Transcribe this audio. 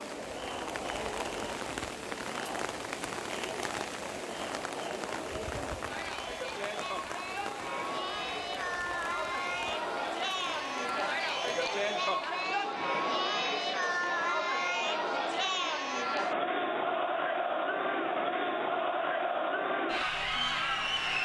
(no speech)